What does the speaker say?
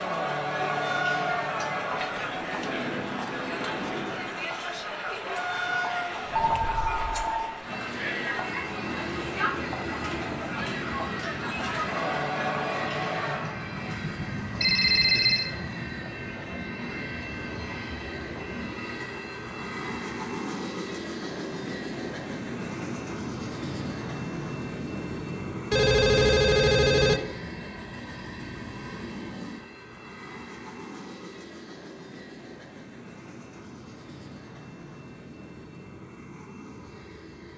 (no speech)